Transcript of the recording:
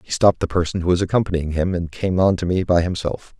He stopped the person who was accompanying him and came on to me by himself.